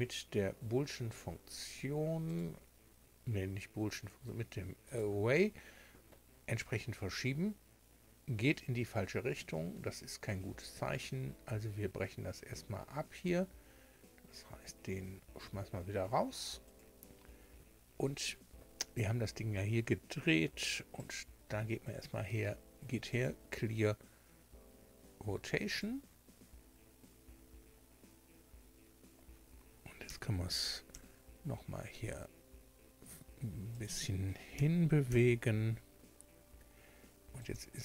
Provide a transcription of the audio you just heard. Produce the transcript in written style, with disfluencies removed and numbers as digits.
mit der Boolschen Funktion, nicht Boolschen, mit dem Array entsprechend verschieben. Geht in die falsche Richtung, das ist kein gutes Zeichen, also wir brechen das erstmal ab hier. Das heißt, den schmeißen wir wieder raus. Und wir haben das Ding ja hier gedreht und da geht man erstmal her, Clear Rotation. Und jetzt können wir es nochmal hier ein bisschen hinbewegen. Und jetzt